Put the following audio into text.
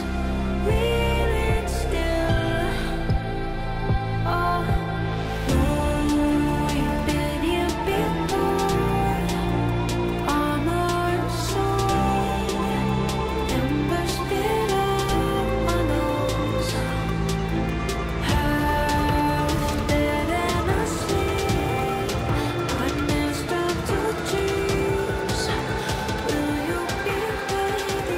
(no speech)